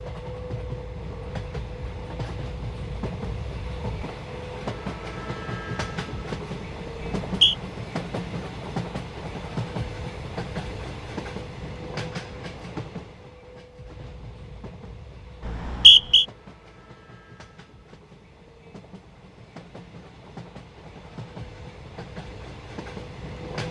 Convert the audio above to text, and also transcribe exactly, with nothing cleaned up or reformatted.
(no speech)